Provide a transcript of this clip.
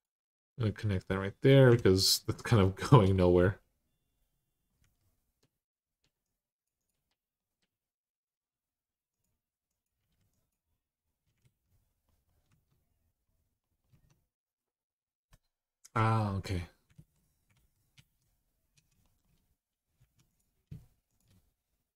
I'm going to connect that right there because that's kind of going nowhere. Ah, okay.